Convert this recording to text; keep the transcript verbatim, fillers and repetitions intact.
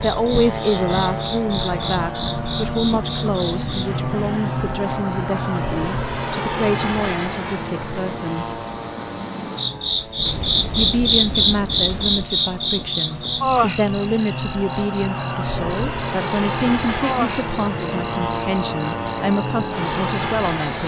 There always is a last wound like that, which will not close, and which prolongs the dressings indefinitely, to the great annoyance of the sick person. The obedience of matter is limited by friction. Oh. Is there no limit to the obedience of the soul? That when a thing completely surpasses my comprehension, I am accustomed not to dwell on that thing,